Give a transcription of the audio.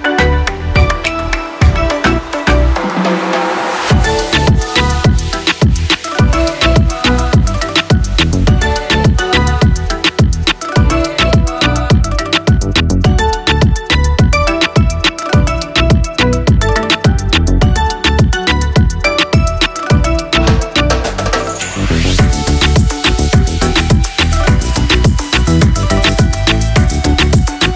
(no speech)